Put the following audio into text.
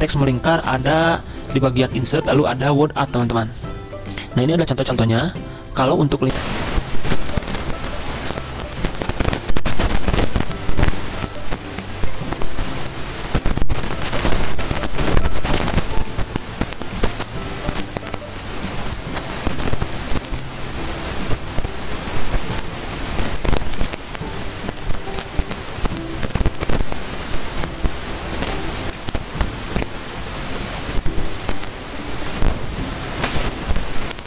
teks melingkar, ada di bagian insert, lalu ada word art teman-teman. Nah ini adalah contoh-contohnya. Kalau untuk